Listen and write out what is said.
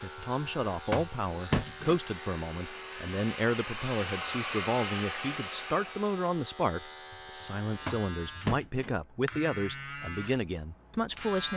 Tom shut off all power, coasted for a moment, and then, ere the propeller had ceased revolving, if he could start the motor on the spark, the silent cylinders might pick up with the others and begin again. Much foolishness.